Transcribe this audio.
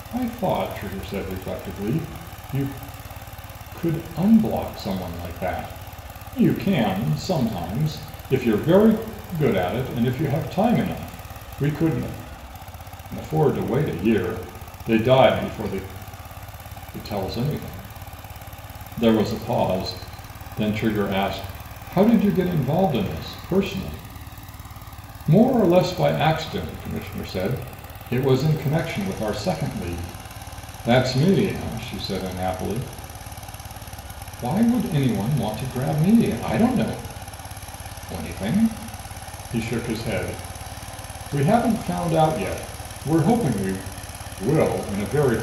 I thought, Trigger said reflectively, you could unblock someone like that. You can, sometimes, if you're very good at it and if you have time enough. We couldn't afford to wait a year. They died before they could tell us anything. There was a pause. Then Trigger asked, how did you get involved in this, personally? More or less by accident, the Commissioner said. It was in connection with our second lead. That's me, she said unhappily. Why would anyone want to grab me? I don't know anything. He shook his head. We haven't found out yet. We're hoping we will in a very